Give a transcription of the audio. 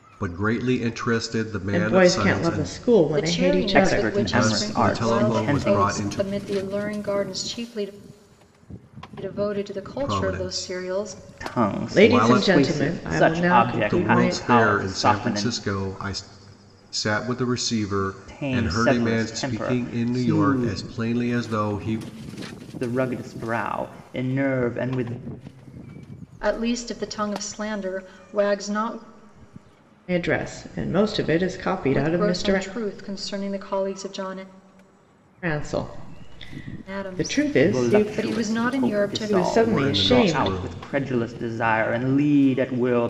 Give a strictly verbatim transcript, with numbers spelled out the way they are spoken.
but greatly interested the man and boys of science can't love the school when the they hate each other. Experts in Emerson Arts brought into amid the alluring gardens chiefly devoted to the culture prominence. Of those cereals. Tongues. Ladies While and gentlemen, I will now at the World's Fair in San Francisco, I sat with the receiver and heard a man speaking in New York smooth. As plainly as though he... The ruggedest brow, in nerve and with... At least if the tongue of slander wags not... address, and most of it is copied out of Mister Truth concerning the colleagues of John Ansel. Adams. The truth is, but he was not in Europe to... He was suddenly ashamed with credulous desire and lead at will